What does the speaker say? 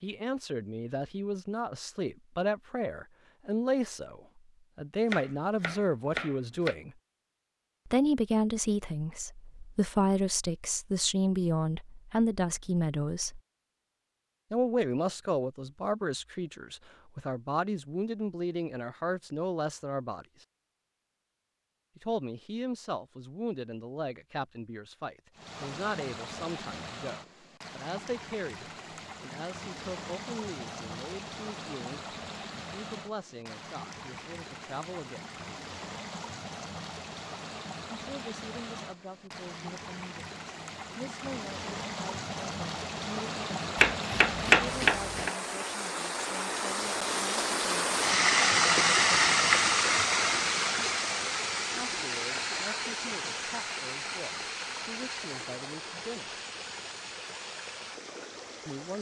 He answered me that he was not asleep, but at prayer, and lay so, that they might not observe what he was doing. Then he began to see things, the fire of sticks, the stream beyond, and the dusky meadows. Now away we must go with those barbarous creatures, with our bodies wounded and bleeding, and our hearts no less than our bodies. He told me he himself was wounded in the leg at Captain Beer's fight, and was not able sometime to go. But as they carried him, and as he took open leaves and laid to his wound, through the blessing of God, he was able to travel again. After receiving this abrupt report, he was committed. Miss my life was housed by God, and he was committed. Afterwards, Master Peter was packed for his book, to which he invited me to dinner. One